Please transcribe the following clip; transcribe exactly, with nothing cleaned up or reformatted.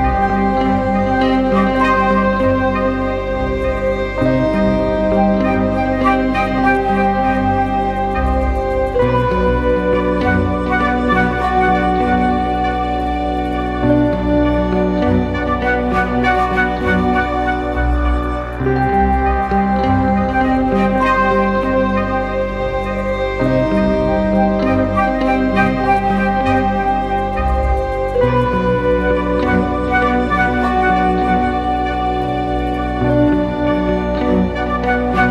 (no speech)